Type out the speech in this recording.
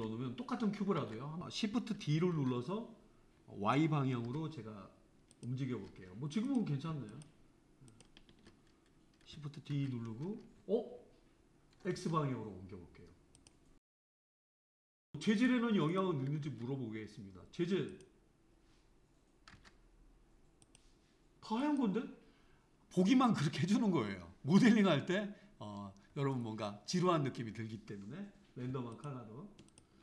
누르면 똑같은 큐브라도요. Shift D를 눌러서 Y 방향으로 제가 움직여 볼게요. 뭐 지금은 괜찮네요. Shift D 누르고 X 방향으로 옮겨 볼게요. 재질에는 영향을 있는지 물어보겠습니다. 재질 다 하얀 건데 보기만 그렇게 해주는 거예요. 모델링 할 때 여러분 뭔가 지루한 느낌이 들기 때문에 랜덤한 컬러로